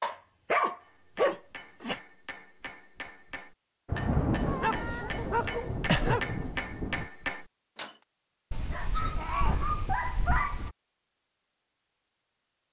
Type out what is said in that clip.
(no speech)